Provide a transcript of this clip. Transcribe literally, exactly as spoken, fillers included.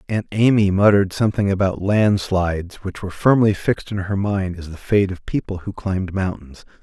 Aunt Amy muttered something about landslides, which were firmly fixed in her mind as the fate of people who climbed mountains.